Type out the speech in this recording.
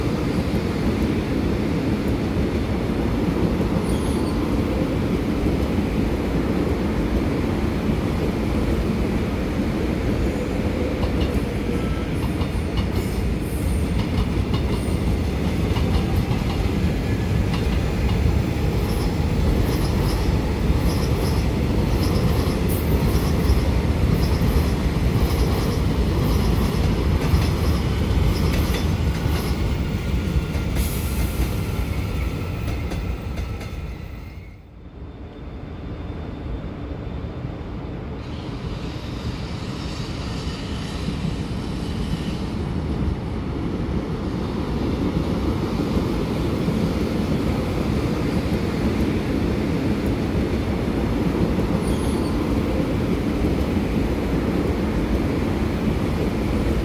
(no speech)